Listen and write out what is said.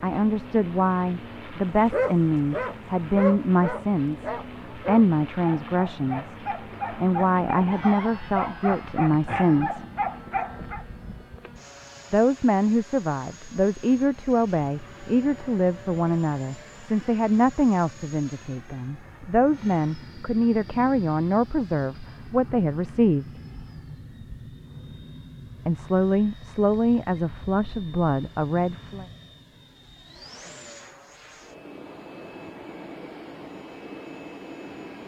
I understood why the best in me had been my sins and my transgressions, and why I had never felt guilt in my sins. Those men who survived, those eager to obey, eager to live for one another, since they had nothing else to vindicate them, those men could neither carry on nor preserve what they had received. And slowly, slowly, as a flush of blood, a red flame.